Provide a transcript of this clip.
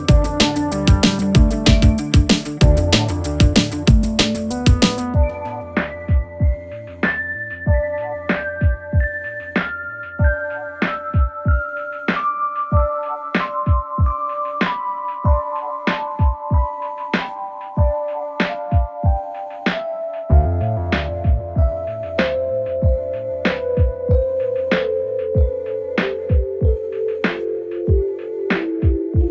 (no speech)